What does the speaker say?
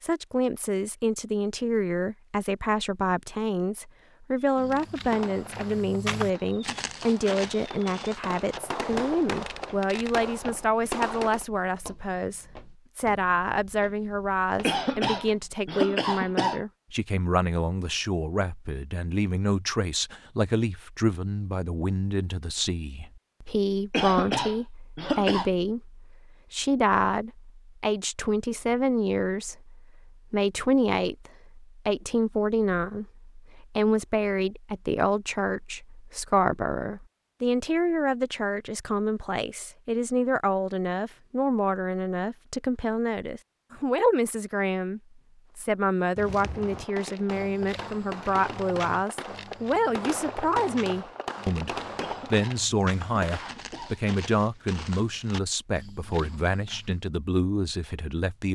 Such glimpses into the interior as a passerby obtains reveal a rough abundance of the means of living and diligent and active habits in the women. "Well, you ladies must always have the last word, I suppose," said I, observing her rise and begin to take leave of my mother. She came running along the shore, rapid and leaving no trace, like a leaf driven by the wind into the sea. P. Bronte, A.B. She died, aged 27 years, May 28, 1849, and was buried at the Old Church, Scarborough. The interior of the church is commonplace. It is neither old enough nor modern enough to compel notice. "Well, Mrs. Graham," said my mother, wiping the tears of merriment from her bright blue eyes, "well, you surprise me." Then, soaring higher, became a dark and motionless speck before it vanished into the blue as if it had left the